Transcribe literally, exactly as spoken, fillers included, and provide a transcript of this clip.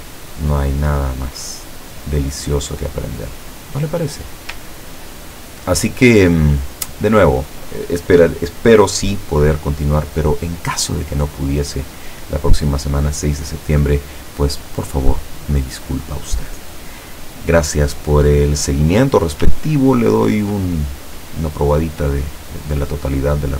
no hay nada más delicioso que aprender. ¿No le parece? Así que, de nuevo, espera, espero sí poder continuar, pero en caso de que no pudiese la próxima semana, seis de septiembre, pues por favor, me disculpa usted. Gracias por el seguimiento respectivo. Le doy un, una probadita de, de la totalidad de las